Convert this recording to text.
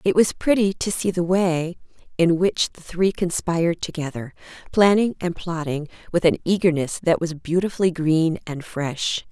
It was pretty to see the way in which the three conspired together, planning and plotting with an eagerness that was beautifully green and fresh.